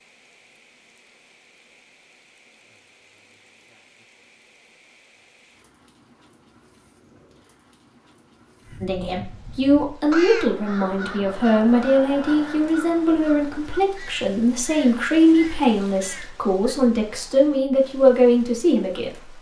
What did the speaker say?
You a little remind me of her, my dear lady. You resemble her in complexion. The same creamy paleness, of course, on Dexter mean that you are going to see him again.